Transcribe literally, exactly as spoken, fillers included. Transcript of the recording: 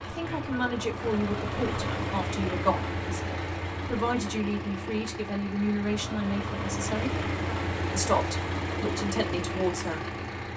I think I can manage it for you with the porter after you are gone, he said, provided you leave me free to give any remuneration I may think necessary. He stopped, looked intently towards her.